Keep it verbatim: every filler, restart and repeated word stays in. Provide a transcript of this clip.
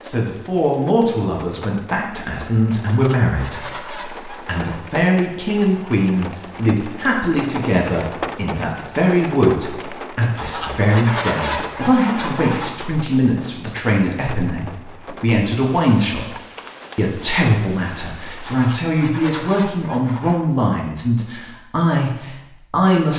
So the four mortal lovers went back to Athens and were married. And the fairy king and queen lived happily together in that very wood at this very day. As I had to wait twenty minutes for the train at Epinay, we entered a wine shop. A terrible matter, for I tell you he is working on wrong lines, and I, I must